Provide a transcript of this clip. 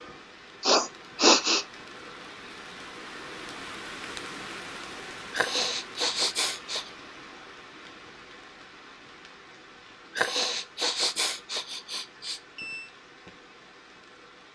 (no speech)